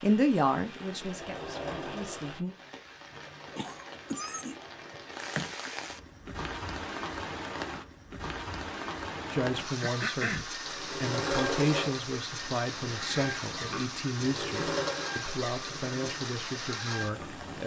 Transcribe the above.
In the yard, which was kept spotless neat, judged from one source, and the quotations were supplied from the Central at 18 New Street throughout the financial district of New York